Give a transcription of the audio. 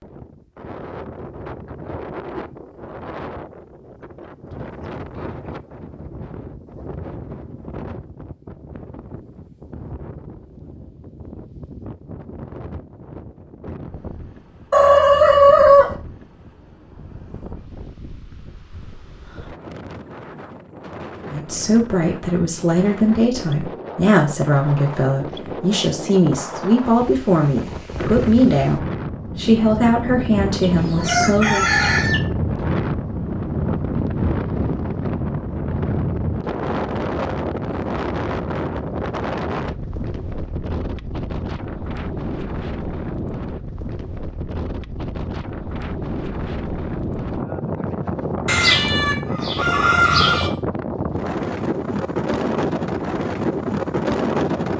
And so bright that it was lighter than daytime. "Now," said Robin Goodfellow, "you shall see me sweep all before me. Put me down." She held out her hand to him with so